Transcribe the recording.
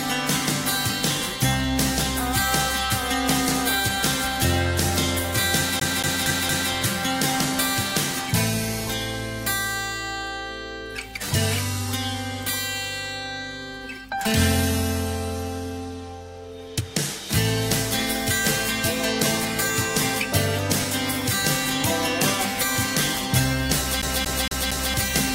(no speech)